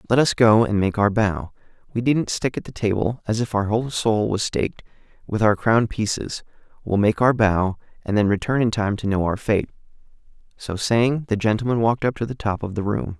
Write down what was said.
Let us go and make our bow. We needn't stick at the table as if our whole soul was staked with our crown pieces. We'll make our bow, and then return in time to know our fate." So saying, the gentleman walked up to the top of the room.